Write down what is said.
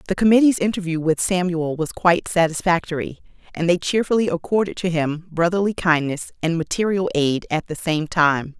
The committee's interview with Samuel was quite satisfactory, and they cheerfully accorded to him brotherly kindness and material aid at the same time.